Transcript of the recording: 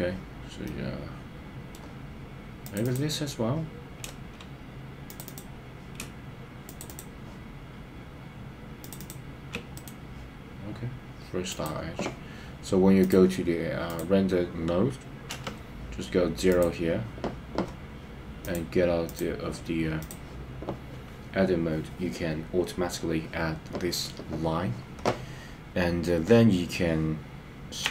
Okay, so yeah, maybe this as well. Okay, freestyle edge. So when you go to the render mode, just go 0 here and get out of the edit mode. You can automatically add this line, and then you can